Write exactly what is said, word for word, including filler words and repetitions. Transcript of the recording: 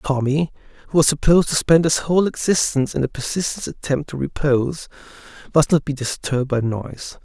Tommy, who was supposed to spend his whole existence in a persistent attempt to repose, must not be disturbed by noise.